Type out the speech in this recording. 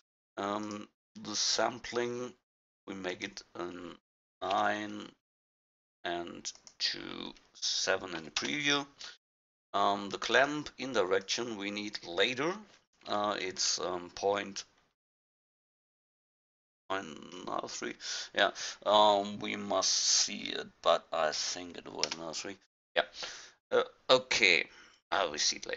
The sampling, we make it a 9 and to 7 in the preview. The clamp indirection we need later. It's 0.93. Yeah, we must see it, but I think it was 93. Yeah. Okay, I will see it later.